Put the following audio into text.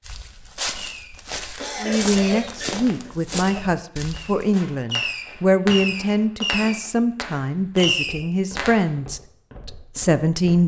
Leaving next week with my husband for England, where we intend to pass some time visiting his friends. 17